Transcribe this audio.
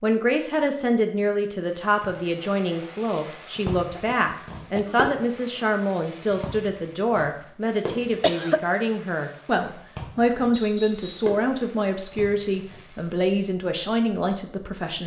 When Grace had ascended nearly to the top of the adjoining slope, she looked back, and saw that Mrs. Charmolles still stood at the door, meditatively regarding her. "Well, I have come to England to soar out of my obscurity and blaze into a shining light of the profession.